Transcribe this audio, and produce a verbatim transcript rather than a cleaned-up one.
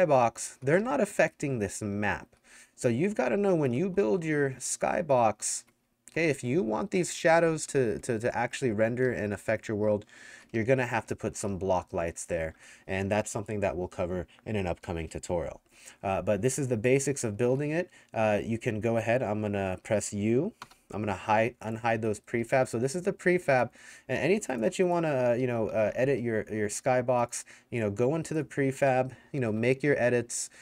skybox, they're not affecting this map. So you've got to know when you build your skybox, okay, if you want these shadows to, to, to actually render and affect your world, you're going to have to put some block lights there. And that's something that we'll cover in an upcoming tutorial. Uh, but this is the basics of building it. Uh, you can go ahead. I'm going to press U. I'm going to hide, unhide those prefabs. So this is the prefab. And anytime that you want to, you know, uh, edit your, your skybox, you know, go into the prefab, you know, make your edits.